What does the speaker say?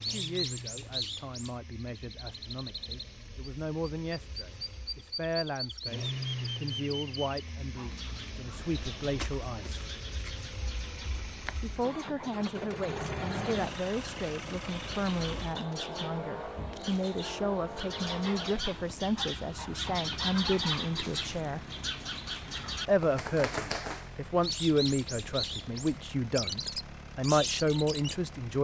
A few years ago, as time might be measured astronomically, it was no more than yesterday. This fair landscape was congealed white and bleak in a sweep of glacial ice. She folded her hands at her waist and stood up very straight, looking firmly at Mrs. Munger, who made a show of taking a new grip of her senses as she sank unbidden into a chair. Ever occurred to me, if once you and Miko trusted me, which you don't, I might show more interest in